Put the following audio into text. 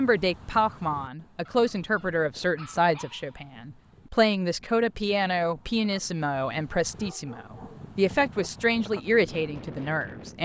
de Pachmann, a close interpreter of certain sides of Chopin, playing this coda piano pianissimo and prestissimo. The effect was strangely irritating to the nerves,